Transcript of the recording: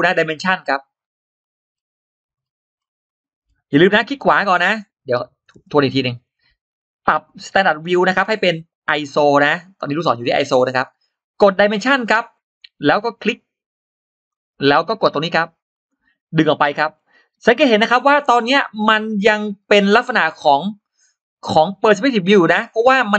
นะ dimension ครับอย่าลืมนะคลิกขวาก่อนนะเดี๋ยวทวนอีกทีนึงปรับ standard view นะครับให้เป็น ISO นะตอนนี้ลูกศรอยู่ที่ ISO นะครับกด dimension ครับแล้วก็คลิกแล้วก็กดตรงนี้ครับดึงออกไปครับสังเกตเห็นนะครับว่าตอนนี้มันยังเป็นลักษณะของ perspective view นะเพราะว่า